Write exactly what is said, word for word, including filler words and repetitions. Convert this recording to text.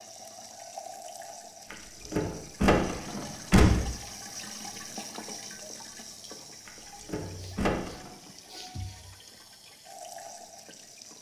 (no speech)